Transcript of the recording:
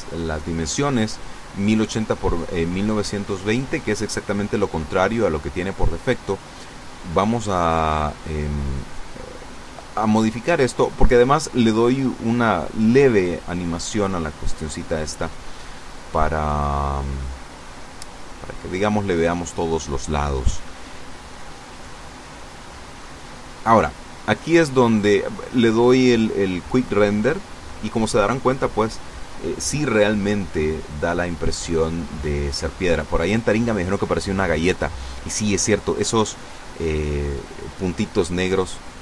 dimensiones 1080 por 1920, que es exactamente lo contrario a lo que tiene por defecto. Vamos a modificar esto, porque además le doy una leve animación a la cuestioncita esta para que, digamos, le veamos todos los lados. Ahora, aquí es donde le doy el Quick Render, y como se darán cuenta, pues sí realmente da la impresión de ser piedra. Por ahí en Taringa me dijeron que parecía una galleta, y sí, es cierto, esos puntitos negros